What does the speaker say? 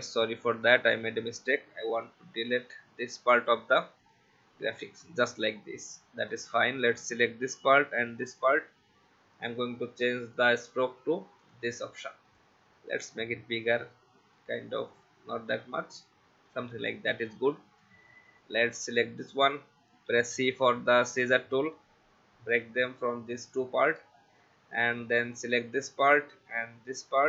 sorry for that, I made a mistake. I want to delete this part of the graphics, just like this. That is fine. Let's select this part and this part. I'm going to change the stroke to this option. Let's make it bigger, kind of, not that much, something like that is good. Let's select this one, press C for the scissor tool, break them from these two parts, and then select this part and this part.